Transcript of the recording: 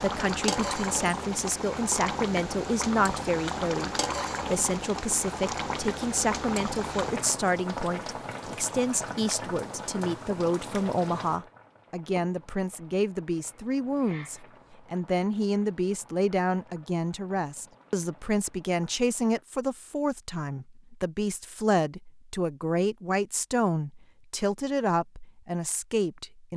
The country between San Francisco and Sacramento is not very hilly. The Central Pacific, taking Sacramento for its starting point, extends eastwards to meet the road from Omaha. Again, the prince gave the beast 3 wounds, and then he and the beast lay down again to rest. As the prince began chasing it for the 4th time, the beast fled to a great white stone, tilted it up, and escaped